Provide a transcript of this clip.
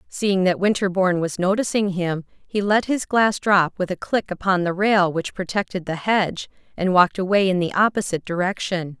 Seeing that Winterbourne was noticing him, he let his glass drop with a click upon the rail which protected the hedge, and walked away in the opposite direction.